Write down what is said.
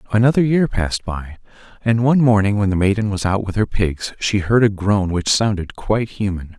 Another year passed by, and one morning when the maiden was out with her pigs, she heard a groan which sounded quite human.